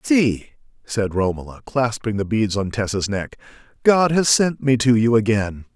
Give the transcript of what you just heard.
"Tea," said Romola, clasping the beads on Tessa's neck. "God has sent me to you again."